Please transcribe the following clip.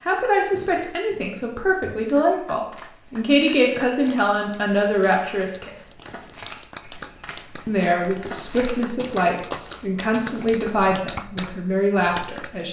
How could I suspect anything so perfectly delightful?" And Katy gave Cousin Helen another rapturous kiss. There, with the swiftness of light, and constantly defied him with her merry laughter as